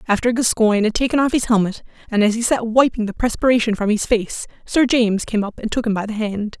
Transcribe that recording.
After Gascoigne had taken off his helmet, and as he sat wiping the perspiration from his face, Sir James came up and took him by the hand.